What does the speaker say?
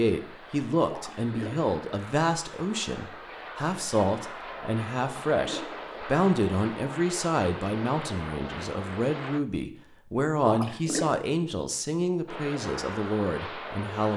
gate, he looked and beheld a vast ocean, half salt and half fresh, bounded on every side by mountain ranges of red ruby, whereon he saw angels singing the praises of the Lord and hallowing